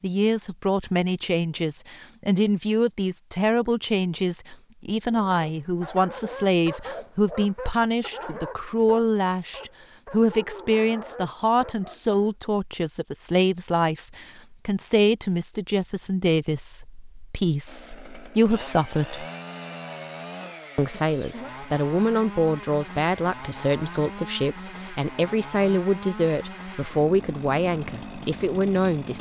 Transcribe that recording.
The years have brought many changes, and in view of these terrible changes, even I, who was once a slave, who have been punished with the cruel lash, who have experienced the heart and soul tortures of a slave's life, can say to Mr. Jefferson Davis, "Peace, you have suffered." Sailors, that a woman on board draws bad luck to certain sorts of ships, and every sailor would desert before we could weigh anchor if it were known this